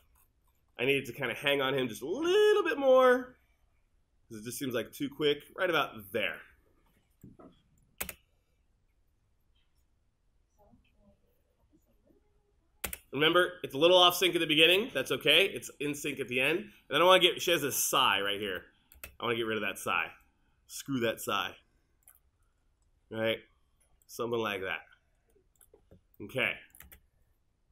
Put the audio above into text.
I needed to kind of hang on him just a little bit more because it just seems like too quick. Right about there. Remember, it's a little off sync at the beginning. That's okay. It's in sync at the end. And then I want to get, she has this sigh right here. I want to get rid of that sigh. Screw that sigh. Right? Something like that. Okay.